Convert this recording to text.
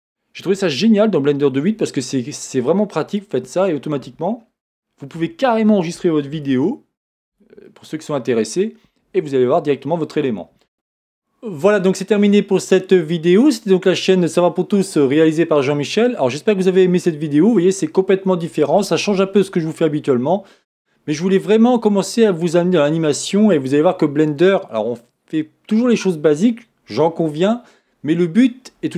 J'ai trouvé ça génial dans Blender 2.8 parce que c'est vraiment pratique, vous faites ça et automatiquement, vous pouvez carrément enregistrer votre vidéo, pour ceux qui sont intéressés, et vous allez voir directement votre élément. Voilà, donc c'est terminé pour cette vidéo. C'était donc la chaîne Savoir pour tous réalisée par Jean-Michel. Alors j'espère que vous avez aimé cette vidéo. Vous voyez, c'est complètement différent, ça change un peu de ce que je vous fais habituellement. Mais je voulais vraiment commencer à vous amener dans l'animation et vous allez voir que Blender, alors on fait toujours les choses basiques, j'en conviens, mais le but est